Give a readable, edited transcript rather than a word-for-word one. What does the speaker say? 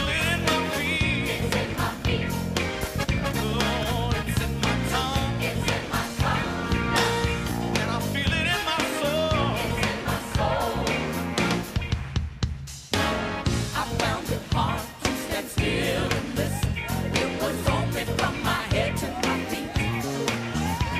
(no speech)